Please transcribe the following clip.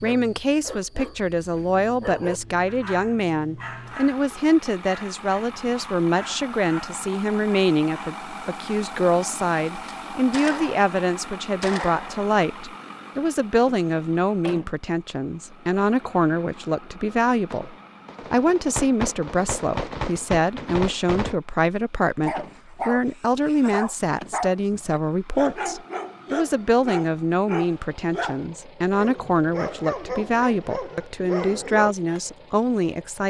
Raymond Case was pictured as a loyal but misguided young man, and it was hinted that his relatives were much chagrined to see him remaining at the accused girl's side in view of the evidence which had been brought to light. It was a building of no mean pretensions, and on a corner which looked to be valuable. "I want to see Mr. Breslow," he said, and was shown to a private apartment where an elderly man sat studying several reports. It was a building of no mean pretensions, and on a corner which looked to be valuable. To induce drowsiness, only excited